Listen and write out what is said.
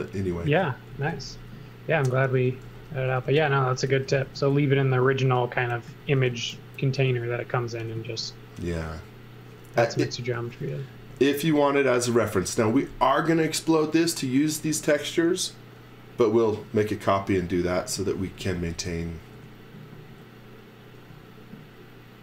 anyway. Yeah, nice. Yeah, I'm glad we had it out. But yeah, no, that's a good tip. So leave it in the original kind of image container that it comes in, and just add some extra geometry in. If you want it as a reference. Now we are going to explode this to use these textures, but we'll make a copy and do that so that we can maintain